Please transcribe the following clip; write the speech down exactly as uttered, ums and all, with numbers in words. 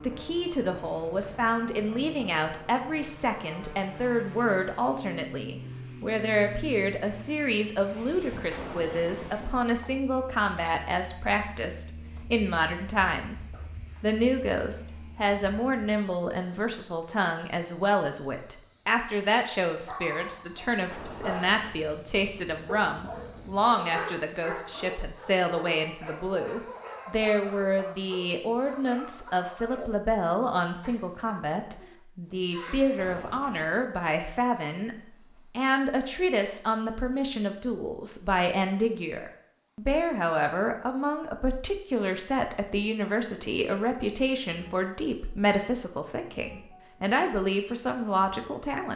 The key to the whole was found in leaving out every second and third word alternately, where there appeared a series of ludicrous quizzes upon a single combat as practiced in modern times. The new Ghost has a more nimble and versatile tongue as well as wit. After that show of spirits, the turnips in that field tasted of rum, long after the ghost ship had sailed away into the blue. There were the Ordnance of Philip le Bel on single combat, the Theatre of Honor by Favin, and a treatise on the permission of duels by Andiguier. Bear, however, among a particular set at the university, a reputation for deep metaphysical thinking, and I believe for some logical talent.